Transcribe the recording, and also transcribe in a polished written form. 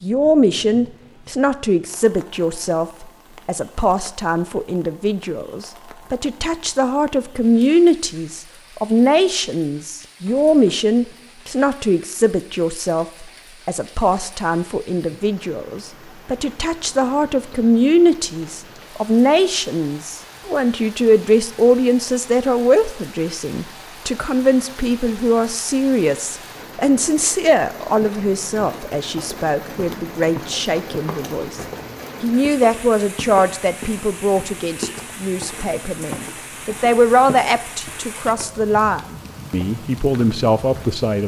Your mission is not to exhibit yourself as a pastime for individuals, but to touch the heart of communities, of nations. Your mission is not to exhibit yourself as a pastime for individuals, but to touch the heart of communities, of nations. I want you to address audiences that are worth addressing, to convince people who are serious and sincere. Olive herself, as she spoke, heard the great shake in her voice. He knew that was a charge that people brought against newspapermen, that they were rather apt to cross the line. He pulled himself up the side